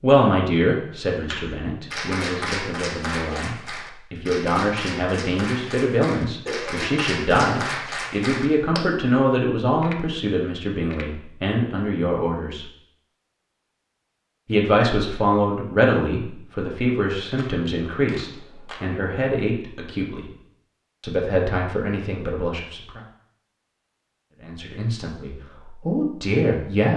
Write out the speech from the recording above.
"Well, my dear," said Mr. Bennet, when Elizabeth had read the line, "if your daughter should have a dangerous fit of illness, if she should die, it would be a comfort to know that it was all in pursuit of Mr. Bingley, and under your orders." The advice was followed readily, for the feverish symptoms increased, and her head ached acutely. Elizabeth had time for anything but a blush of surprise. It answered instantly, "Oh dear, yes.